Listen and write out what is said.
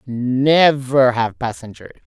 never have passengers.